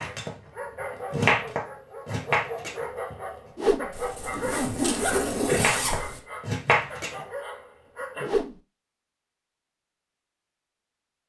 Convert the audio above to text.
(no speech)